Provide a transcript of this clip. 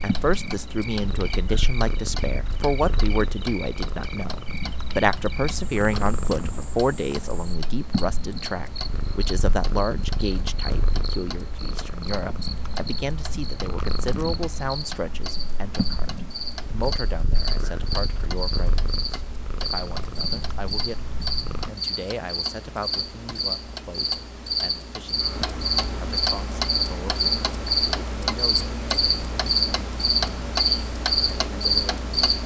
At first this threw me into a condition like despair, for what we were to do I did not know. But after persevering on foot for 4 days along the deep rusted track, which is of that large gauge type peculiar to Eastern Europe, I began to see that there were considerable sound stretches, and took heart. "The motor down there I set apart for your private use. If I want another, I will get one, and to-day I will set about looking you up boat and fishing tackle. At the cost of both will be, you may know your companion when you come to know me." I turned away.